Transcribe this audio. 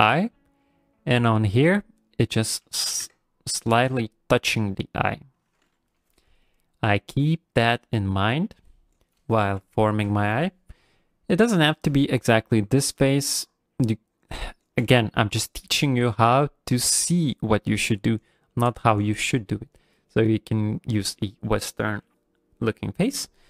eye, and on here it's just slightly touching the eye. I keep that in mind while forming my eye. It doesn't have to be exactly this face. Again, I'm just teaching you how to see what you should do, not how you should do it. So you can use a Western looking face.